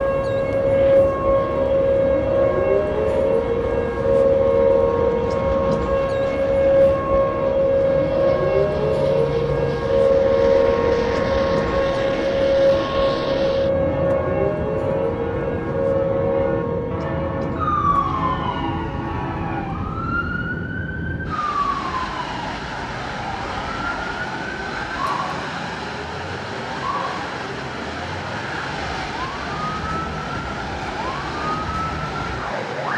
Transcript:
(no speech)